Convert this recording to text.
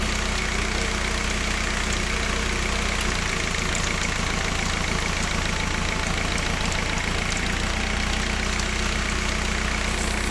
(no speech)